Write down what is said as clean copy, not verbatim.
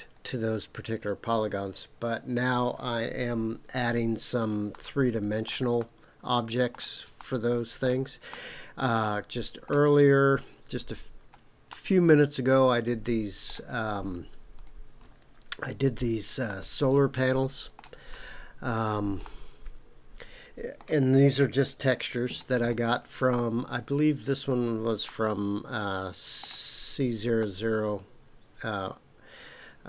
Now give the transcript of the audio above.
to those particular polygons. But now I am adding some three-dimensional objects for those things. Just earlier, just a few minutes ago, I did these solar panels, and these are just textures that I got from, I believe this one was from C00